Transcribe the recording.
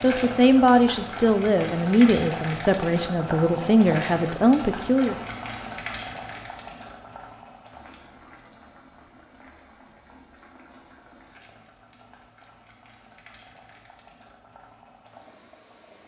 Thus the same body should still live, and immediately from the separation of the little finger have its own peculiar...